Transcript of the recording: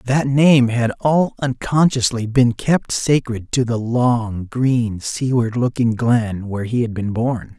That name had all unconsciously been kept sacred to the long, green, seaward-looking glen where he had been born.